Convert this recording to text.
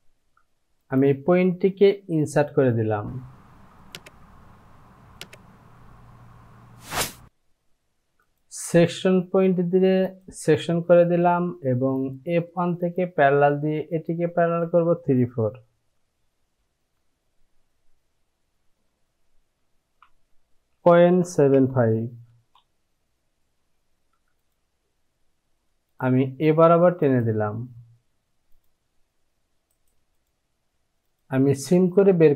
আমি পয়েন্টটিকে ইনসার্ট করে দিলাম। সেকশন পয়েন্ট দিয়ে সেকশন করে দিলাম এবং F1 থেকে প্যারালাল দিয়ে এটিকে প্যারালাল করব 3, 4। .75 আমি এ বরাবর টেনে দিলাম। আমি সিম করে বের